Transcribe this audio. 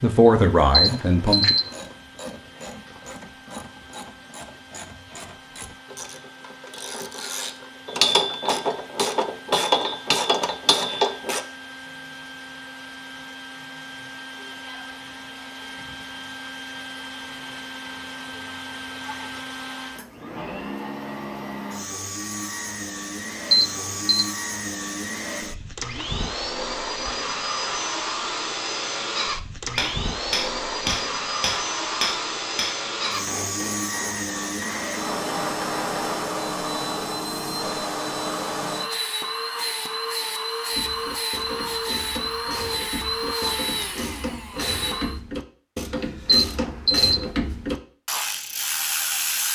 The fourth arrived and punctured.